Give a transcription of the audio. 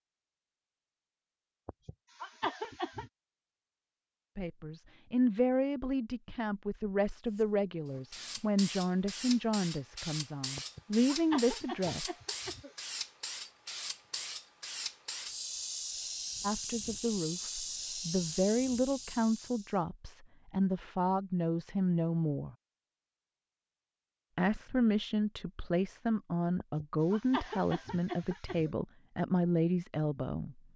Papers invariably decamp with the rest of the regulars when Jaundice and Jaundice comes on, leaving this address. Afters of the roof, the very little council drops, and the fog knows him no more. Ask permission to place them on a golden talisman of a table at my lady's elbow.